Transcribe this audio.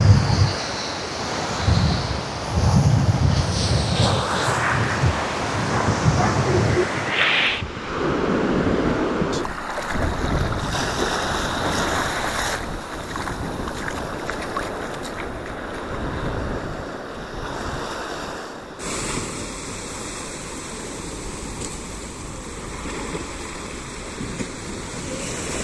(no speech)